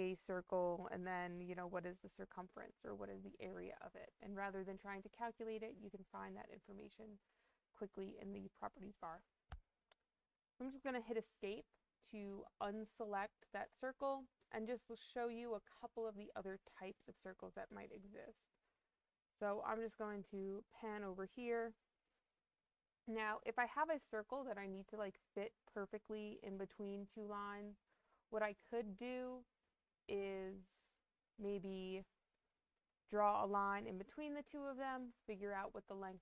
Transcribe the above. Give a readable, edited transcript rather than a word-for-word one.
a circle, and then, you know, what is the circumference or what is the area of it? And rather than trying to calculate it, you can find that information quickly in the properties bar. I'm just going to hit escape to unselect that circle and just show you a couple of the other types of circles that might exist. So I'm just going to pan over here. Now, if I have a circle that I need to like fit perfectly in between two lines, what I could do is maybe draw a line in between the two of them, figure out what the length